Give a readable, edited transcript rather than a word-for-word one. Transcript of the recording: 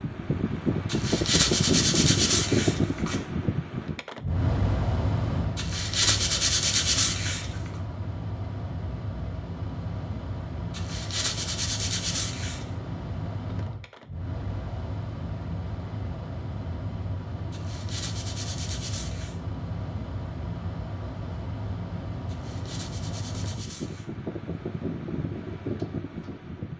(no speech)